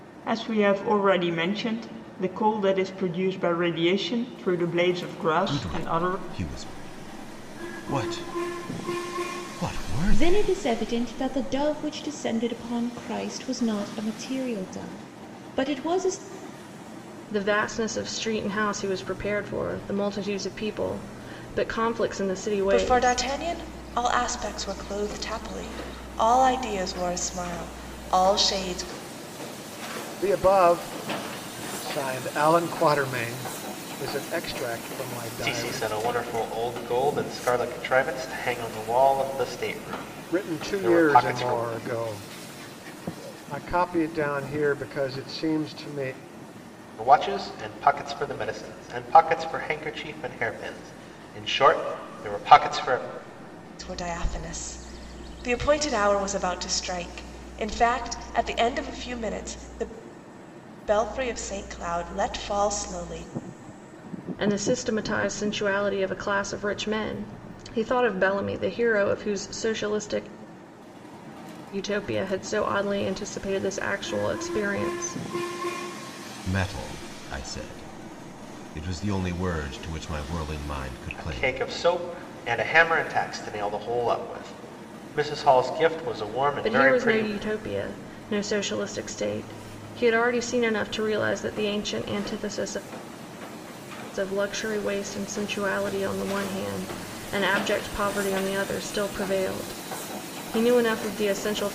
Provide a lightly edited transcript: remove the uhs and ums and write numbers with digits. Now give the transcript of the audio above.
As we have already mentioned, the coal that is produced by radiation through the blades of grass and other... He whispered. What were they? Then it is evident that the dove which descended upon Christ was not a material dove, but it was the vastness of street and house he was prepared for, the multitudes of people, but conflicts in the city waves. But for D'Artagnan, all aspects were clothed happily, all ideas wore a smile, all shades. The above, signed Alan Quatermain, is an extract from my diary. C.C. sent a wonderful old gold and scarlet contrivance to hang on the wall of the stateroom. Written 2 years or more ago. I copy it down here because it seems to me... For watches and pockets for the medicines, and pockets for handkerchief and hairpins. In short, there were pockets for... Were diaphanous. The appointed hour was about to strike. In fact, at the end of a few minutes, the belfry of St. Cloud let fall slowly. And the systematized sensuality of a class of rich men. He thought of Bellamy, the hero of whose socialistic utopia had so oddly anticipated this actual experience. Metal, I said. It was the only word to which my whirling mind could cling. A cake of soap and a hammer and tacks to nail the whole up with. Mrs. Hall's gift was a warm and very pretty... But here was no utopia, no socialistic state. He had already seen enough to realize that the ancient antithesis of luxury, waste, and sensuality on the one hand, and abject poverty on the other still prevailed. He knew enough of the essential